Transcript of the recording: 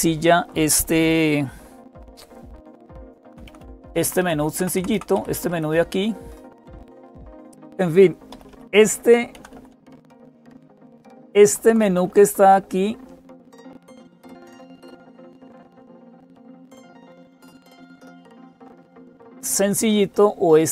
silla este menú sencillito, este menú de aquí. En fin, este menú que está aquí sencillito, o